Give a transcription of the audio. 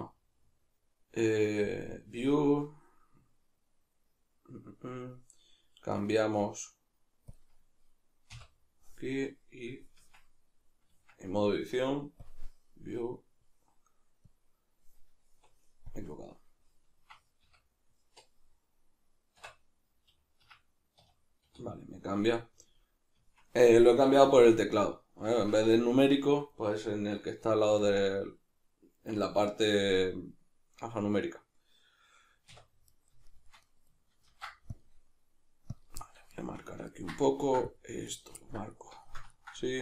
View, cambiamos aquí y en modo edición, View, me he equivocado. Vale, me cambia. Lo he cambiado por el teclado. ¿Vale? En vez del numérico, pues en el que está al lado de en la parte alfanumérica. Vale, voy a marcar aquí un poco. Esto lo marco así.